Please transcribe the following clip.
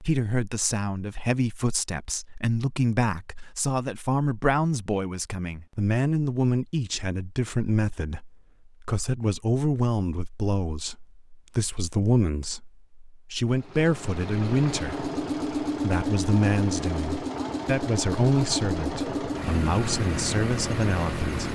Peter heard the sound of heavy footsteps and, looking back, saw that Farmer Brown's boy was coming. The man and the woman each had a different method. Cosette was overwhelmed with blows. This was the woman's. She went barefooted in winter. That was the man's doing. That was her only servant, a mouse in the service of an elephant.